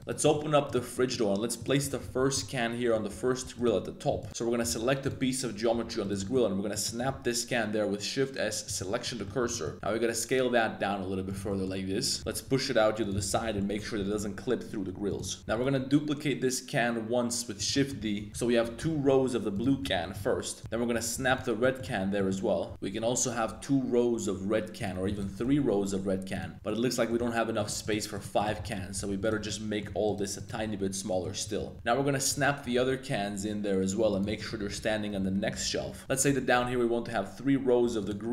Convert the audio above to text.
Let's open up the fridge door and let's place the first can here on the first grill at the top. So we're going to select a piece of geometry on this grill and we're going to snap this can there with Shift S, selection to cursor. Now we're going to scale that down a little bit further like this. Let's push it out to the side and make sure that it doesn't clip through the grills. Now we're going to duplicate this can once with Shift D. So we have 2 rows of the blue can first. Then we're going to snap the red can there as well. We can also have 2 rows of red can or even 3 rows of red can. But it looks like we don't have enough space for 5 cans. So we better just make all this a tiny bit smaller still. Now we're going to snap the other cans in there as well and make sure they're standing on the next shelf. Let's say that down here we want to have 3 rows of the